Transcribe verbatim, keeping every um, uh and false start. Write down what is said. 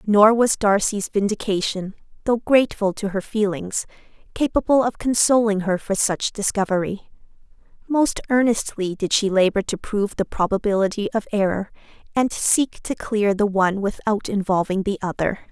Nor was Darcy's vindication, though grateful to her feelings, capable of consoling her for such discovery. Most earnestly did she labor to prove the probability of error, and seek to clear the one without involving the other.